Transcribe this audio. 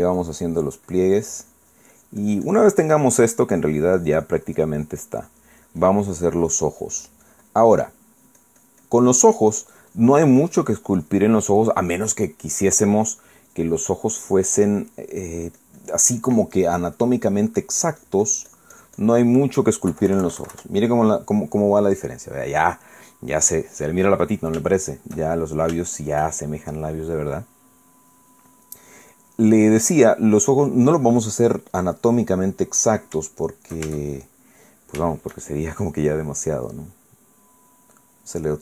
Vamos haciendo los pliegues. Y una vez tengamos esto, que en realidad ya prácticamente está, vamos a hacer los ojos. Ahora, con los ojos no hay mucho que esculpir en los ojos, a menos que quisiésemos que los ojos fuesen así como que anatómicamente exactos. No hay mucho que esculpir en los ojos. Mire cómo va la diferencia. Vea, ya se le mira la patita, ¿no le parece? Ya los labios ya asemejan labios de verdad. Le decía, los ojos no los vamos a hacer anatómicamente exactos porque sería como que ya demasiado, ¿no? Se le